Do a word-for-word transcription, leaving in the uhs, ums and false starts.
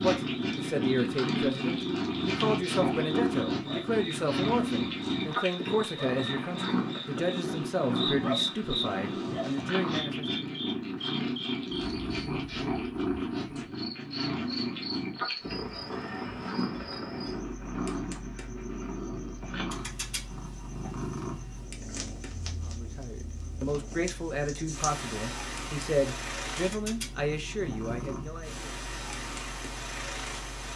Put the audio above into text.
What, said the irritated president, you called yourself Benedetto, declared yourself an orphan, and claimed Corsica as your country. The judges themselves appeared to be stupefied, and the jury manifested... the most graceful attitude possible, he said, "Gentlemen, I assure you I had no idea."